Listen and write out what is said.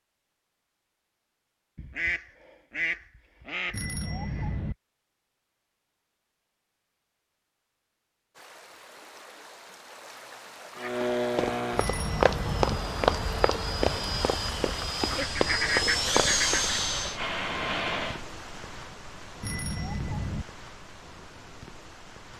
(no speech)